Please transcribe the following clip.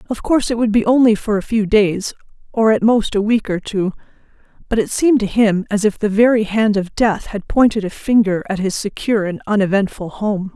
Of course it would be only for a few days, or at most a week or two, but it seemed to him as if the very hand of death had pointed a finger at his secure and uneventful home.